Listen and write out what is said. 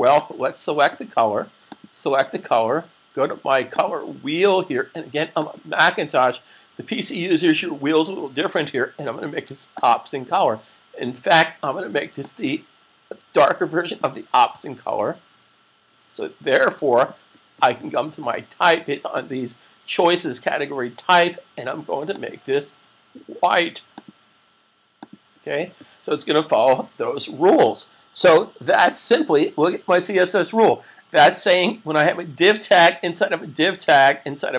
Well, let's select the color. Select the color. Go to my color wheel here. And again, I'm on Macintosh. The PC users, your wheel's a little different here. And I'm going to make this opposite color. In fact, I'm going to make this the darker version of the opposite color. So therefore, I can come to my type based on these choices, category type, and I'm going to make this white. Okay, so it's going to follow those rules. So that's simply, look at my CSS rule. That's saying when I have a div tag inside of a div tag inside of